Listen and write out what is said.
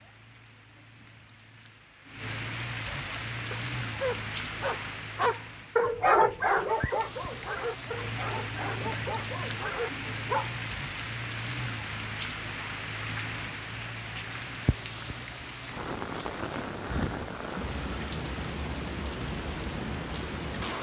(no speech)